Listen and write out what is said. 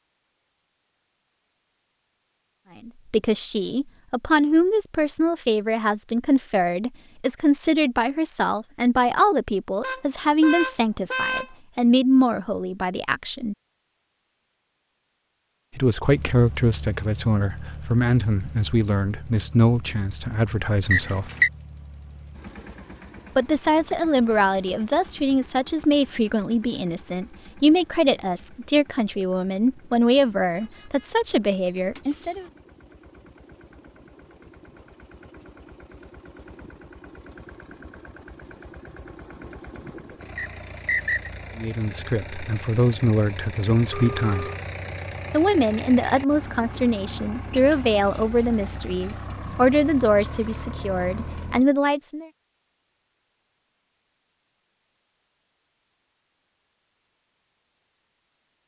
Because she, upon whom this personal favor has been conferred, is considered by herself and by all the people as having been sanctified and made more holy by the action. It was quite characteristic of its owner, for Manton, as we learned, missed no chance to advertise himself. But besides the illiberality of thus treating such as may frequently be innocent, you may credit us, dear countrywomen, when we aver that such a behavior, instead of made in the script, and for those Millard took his own sweet time. The women, in the utmost consternation, threw a veil over the mysteries, ordered the doors to be secured, and with lights in their